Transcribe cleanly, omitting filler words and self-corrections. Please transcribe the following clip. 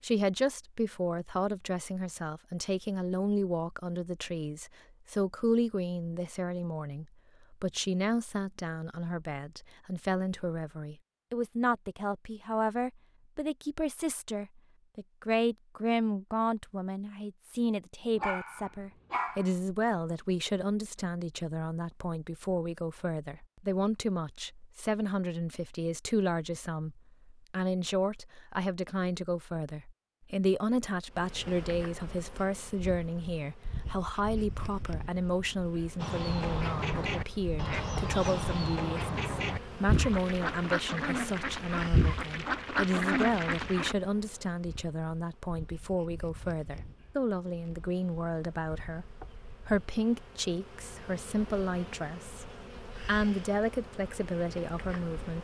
She had just before thought of dressing herself and taking a lonely walk under the trees, so coolly green this early morning, but she now sat down on her bed and fell into a reverie. It was not the Kelpie, however, but the keeper's sister, the great, grim, gaunt woman I had seen at the table at supper. It is as well that we should understand each other on that point before we go further. They want too much. 750 is too large a sum, and in short, I have declined to go further. In the unattached bachelor days of his first sojourning here, how highly proper an emotional reason for lingering on would have appeared to trouble some deviousness. Matrimonial ambition is such an honourable thing. It is as well that we should understand each other on that point before we go further. So lovely in the green world about her, her pink cheeks, her simple light dress, and the delicate flexibility of her movement